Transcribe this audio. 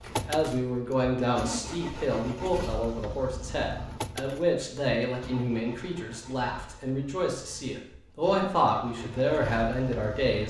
As we were going down a steep hill, we both fell over the horse's head, at which they, like inhumane creatures, laughed and rejoiced to see it. Though I thought we should there have ended our days,